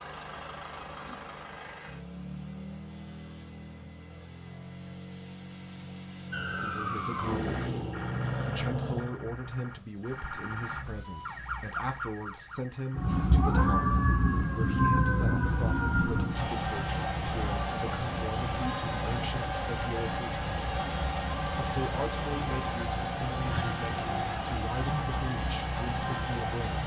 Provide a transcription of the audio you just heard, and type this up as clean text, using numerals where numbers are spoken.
His accomplices. The Chancellor ordered him to be whipped in his presence, and afterwards sent him to the tower, where he himself saw him put to the torture because of a conformity to the ancient speculative texts. But they artfully made use of Henry's resentment to widen the breach with the seal brain.